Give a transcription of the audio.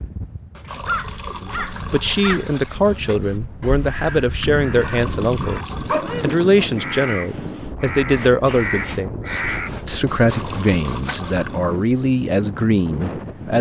But she and the Carr children were in the habit of sharing their aunts and uncles, and relations generally, as they did their other good things. Aristocratic veins that are really as green